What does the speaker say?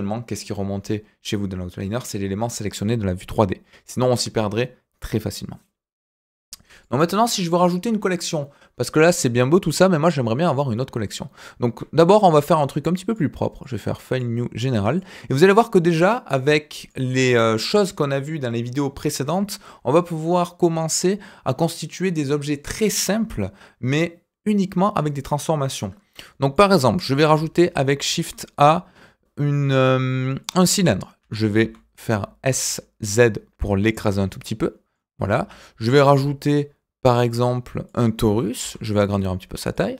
qu'est-ce qui remontait chez vous dans l'outliner? C'est l'élément sélectionné de la vue 3D. Sinon, on s'y perdrait très facilement. Donc maintenant, si je veux rajouter une collection, parce que là, c'est bien beau tout ça, mais moi, j'aimerais bien avoir une autre collection. Donc d'abord, on va faire un truc un petit peu plus propre. Je vais faire File New General. Et vous allez voir que déjà, avec les choses qu'on a vues dans les vidéos précédentes, on va pouvoir commencer à constituer des objets très simples, mais uniquement avec des transformations. Donc par exemple, je vais rajouter avec Shift A un cylindre. Je vais faire SZ pour l'écraser un tout petit peu. Voilà. Je vais rajouter par exemple un torus. Je vais agrandir un petit peu sa taille.